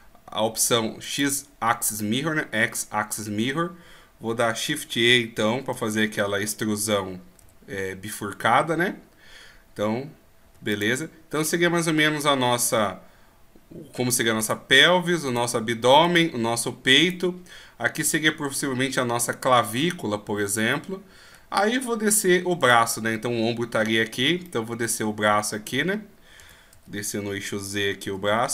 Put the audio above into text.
a opção X-Axis Mirror, né? X-Axis Mirror. Vou dar Shift E então para fazer aquela extrusão bifurcada, né? Então, beleza. Então seria mais ou menos a nossa, como seria a nossa pelvis, o nosso abdômen, o nosso peito. Aqui seria possivelmente a nossa clavícula, por exemplo. Aí vou descer o braço, né? Então o ombro estaria aqui, então vou descer o braço aqui, né? Descer no eixo Z aqui o braço.